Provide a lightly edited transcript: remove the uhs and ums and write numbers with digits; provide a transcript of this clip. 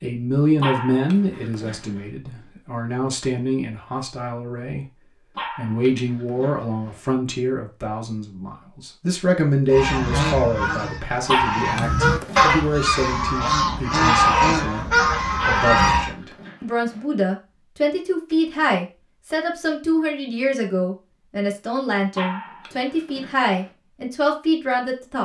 1 million of men, it is estimated, are now standing in hostile array and waging war along a frontier of thousands of miles. This recommendation was followed by the passage of the Act February 17, 1864, above mentioned. Bronze Buddha, 22 feet high, set up some 200 years ago, and a stone lantern, 20 feet high and 12 feet round at the top.